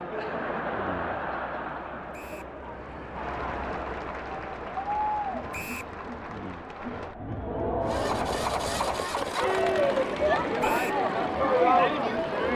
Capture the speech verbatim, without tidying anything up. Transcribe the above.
(no speech)